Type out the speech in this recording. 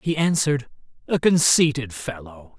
He answered, "A conceited fellow.